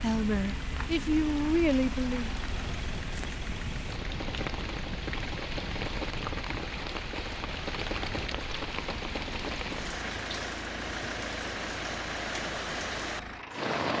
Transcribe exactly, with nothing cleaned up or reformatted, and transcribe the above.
Elmer, if you really believe.